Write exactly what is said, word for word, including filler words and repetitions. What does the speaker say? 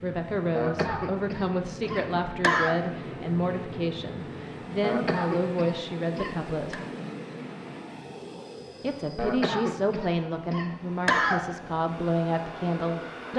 Rebecca rose, overcome with secret laughter, dread, and mortification. Then, in a low voice, she read the couplet. "It's a pity she's so plain looking," remarked Missus Cobb, blowing out the candle.